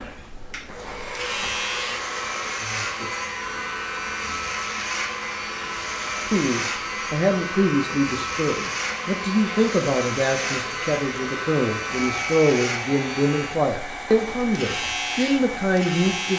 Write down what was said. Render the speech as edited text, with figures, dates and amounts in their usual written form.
I haven't previously disturbed. What do you think about it? Asked Mr. Kettles of the Colonel when the store was again dim and quiet. I wonder, being the kind youth